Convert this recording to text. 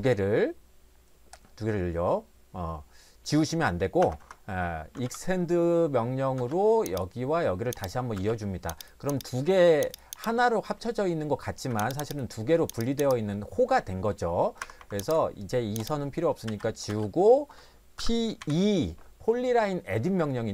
두 개를요 지우시면 안 되고 extend 명령으로 여기와 여기를 다시 한번 이어줍니다. 그럼 두 개 하나로 합쳐져 있는 것 같지만 사실은 두 개로 분리되어 있는 호가 된 거죠. 그래서 이제 이 선은 필요 없으니까 지우고 P2 폴리라인 에딧 명령이